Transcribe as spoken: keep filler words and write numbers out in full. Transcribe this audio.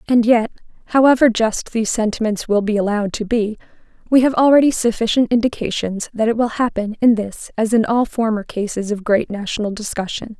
And yet, however just these sentiments will be allowed to be, we have already sufficient indications that it will happen in this as in all former cases of great national discussion.